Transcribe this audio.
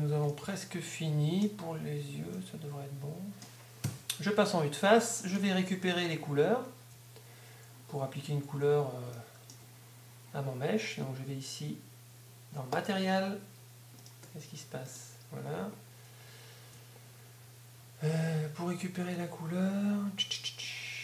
Nous avons presque fini. Pour les yeux, ça devrait être bon. Je passe en vue de face. Je vais récupérer les couleurs pour appliquer une couleur à mon mèche. Donc je vais ici dans matériel. Qu'est-ce qui se passe? Voilà. Pour récupérer la couleur,